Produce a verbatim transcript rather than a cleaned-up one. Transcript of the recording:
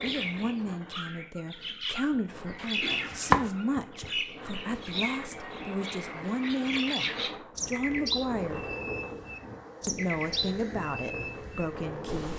Even one man counted there counted for so much, for at the last there was just one man left, John Maguire. "Know a thing about it," broke in Keith.